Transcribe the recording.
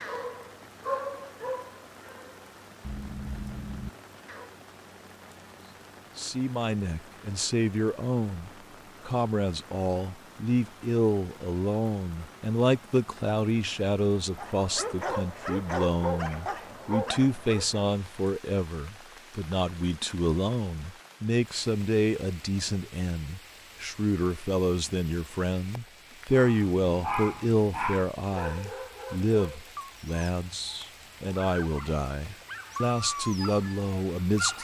See my neck and save your own. Comrades all, leave ill alone. And like the cloudy shadows across the country blown, we two face on forever, but not we two alone. Make someday a decent end, shrewder fellows than your friend. Fare you well, for ill fare I. Live, lads, and I will die. Last to Ludlow amidst